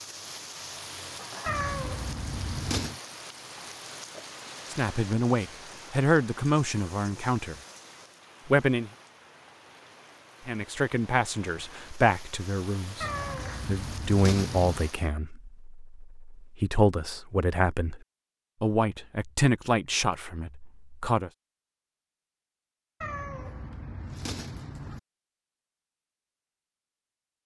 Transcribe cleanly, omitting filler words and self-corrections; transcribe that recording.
Snap had been awake, had heard the commotion of our encounter. Weapon in panic-stricken passengers back to their rooms. They're doing all they can. He told us what had happened. A white, actinic light shot from it, caught us.